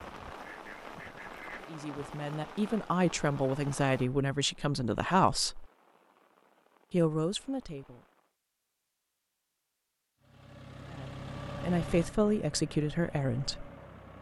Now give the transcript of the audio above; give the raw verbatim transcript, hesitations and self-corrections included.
Easy with Medna. Even I tremble with anxiety whenever she comes into the house. Gale rose from the table, and I faithfully executed her errand.